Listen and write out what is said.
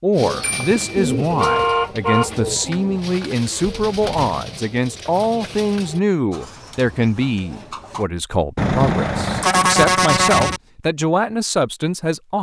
Or, this is why, against the seemingly insuperable odds against all things new, there can be what is called progress. Except myself, that gelatinous substance has